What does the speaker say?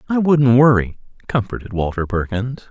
I wouldn't worry, comforted Walter Perkins.